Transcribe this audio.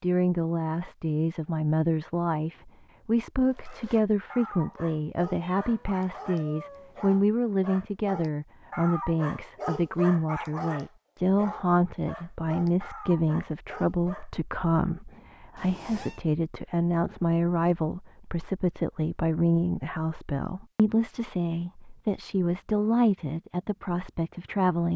During the last days of my mother's life, we spoke together frequently of the happy past days when we were living together on the banks of the Greenwater Lake. Still haunted by misgivings of trouble to come, I hesitated to announce my arrival precipitately by ringing the house bell. Needless to say that she was delighted at the prospect of traveling.